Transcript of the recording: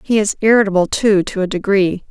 He is irritable too, to a degree.